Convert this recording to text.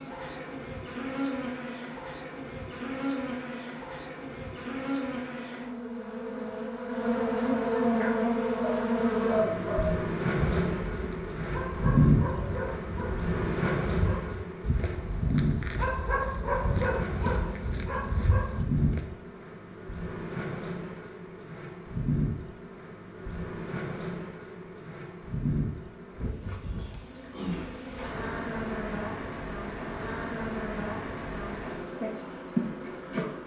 Thanks.